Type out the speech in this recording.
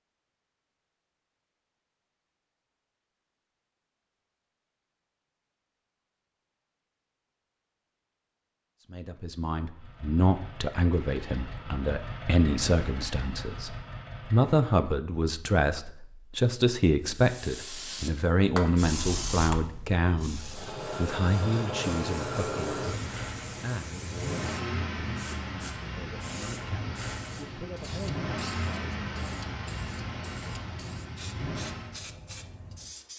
Made up his mind not to aggravate him under any circumstances. Mother Hubbard was dressed just as he expected, in a very ornamental flowered gown, with high-heeled shoes and buckles, and